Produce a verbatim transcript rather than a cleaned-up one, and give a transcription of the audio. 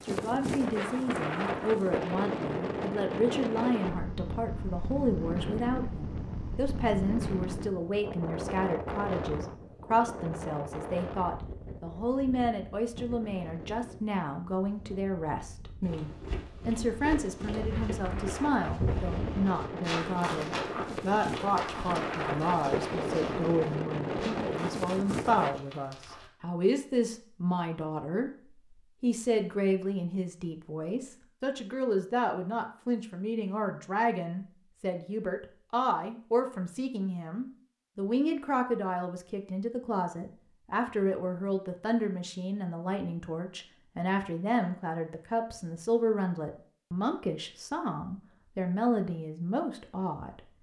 Sir Godfrey Disseisin, over at Wantley, had let Richard Lionheart depart for the Holy Wars without him. Those peasants who were still awake in their scattered cottages crossed themselves as they thought, "The holy men at Oyster-le-Main are just now going to their rest." Me. And Sir Francis permitted himself to smile, though not very godly. "That watch party of Mars will set going among the people has fallen foul with us. How is this, my daughter?" he said gravely in his deep voice. "Such a girl as that would not flinch from meeting our dragon," said Hubert. "Aye, or from seeking him." The winged crocodile was kicked into the closet. After it were hurled the thunder machine and the lightning torch, and after them clattered the cups and the silver rundlet. Monkish song, their melody is most odd.